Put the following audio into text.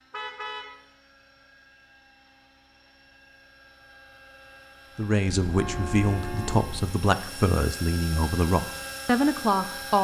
the rays of which revealed the tops of the black firs leaning over the rock. 7 o'clock.